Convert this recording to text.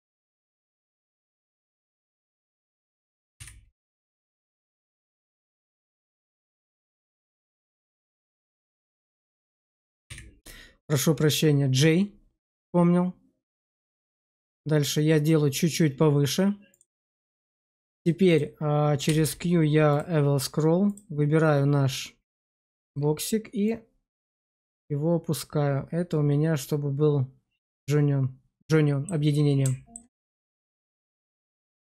Прошу прощения, J. Помнил. Дальше я делаю чуть-чуть повыше. Теперь через Q я Evil Scroll. Выбираю наш боксик и его опускаю. Это у меня, чтобы был Junior объединение.